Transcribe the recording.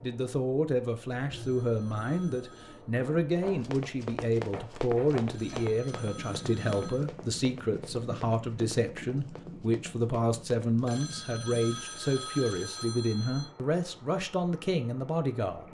Did the thought ever flash through her mind that never again would she be able to pour into the ear of her trusted helper the secrets of the heart of deception, which for the past 7 months had raged so furiously within her? The rest rushed on the king and the bodyguard.